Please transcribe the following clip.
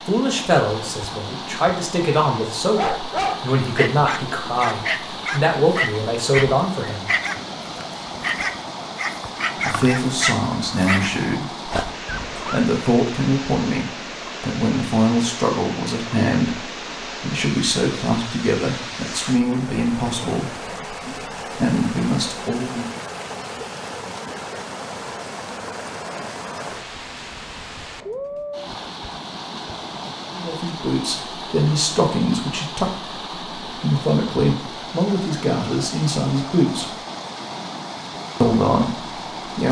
"Foolish fellow," says Billy, "tried to stick it on with soap, and when he could not, he cried, and that woke me, and I sewed it on for him." A fearful silence now ensued, and the thought came upon me that when the final struggle was at hand, we should be so clasped together that swimming would be impossible, and we must all... his boots, then his stockings, which he tucked methodically, along with his garters, inside his boots. Hold on.